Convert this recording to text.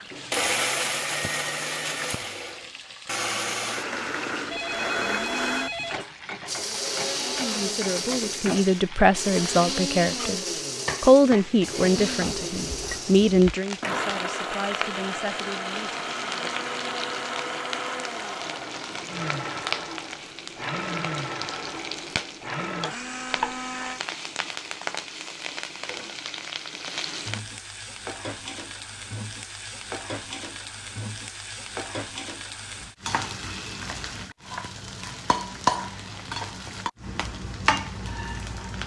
Considerable, which can either depress or exalt their characters. Cold and heat were indifferent to him. Meat and drink he sought as supplies to the necessities of nature.